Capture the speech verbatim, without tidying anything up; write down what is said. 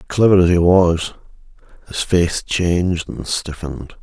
Clever as he was, his face changed and stiffened.